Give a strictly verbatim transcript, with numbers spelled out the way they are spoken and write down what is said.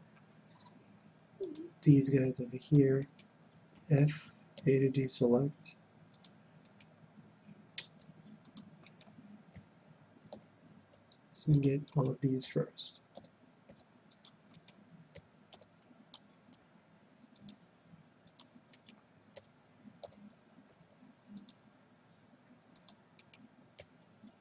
these guys over here, F, A to D select, so get all of these first.